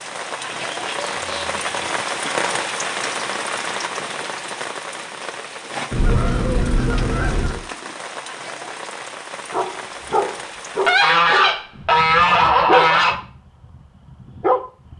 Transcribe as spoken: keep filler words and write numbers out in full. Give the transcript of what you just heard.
(no speech)